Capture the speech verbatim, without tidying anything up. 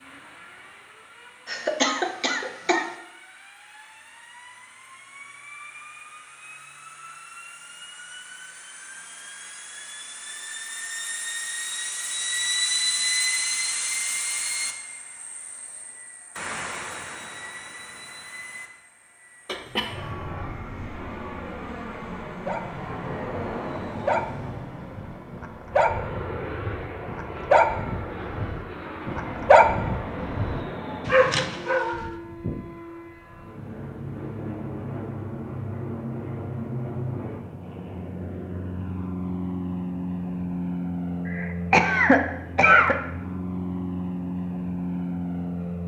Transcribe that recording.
(no speech)